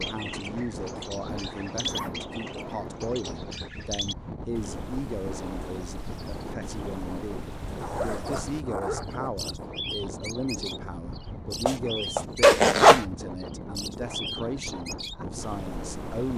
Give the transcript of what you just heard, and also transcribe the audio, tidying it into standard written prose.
how to use it for anything better than to keep the pot boiling, then his egoism is a petty one indeed. But this egoist power is a limited power, but the egoist element in it and the desecration of science only